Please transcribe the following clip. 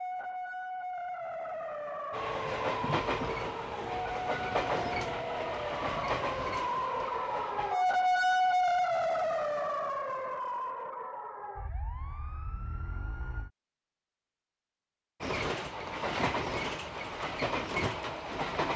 (no speech)